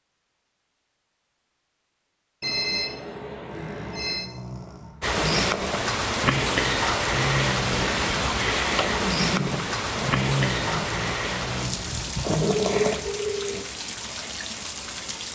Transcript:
(no speech)